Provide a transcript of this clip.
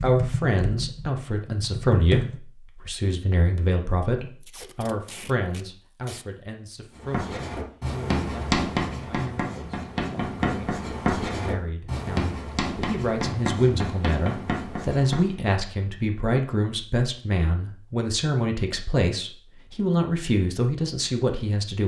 Our friends, Alfred and Sophronia, pursues Veneering the Veiled Prophet. Our friends, Alfred and Sophronia, married now. He writes in his whimsical manner that as we ask him to be bridegroom's best man when the ceremony takes place, he will not refuse, though he doesn't see what he has to do